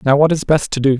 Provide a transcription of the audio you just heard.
Now what is best to do?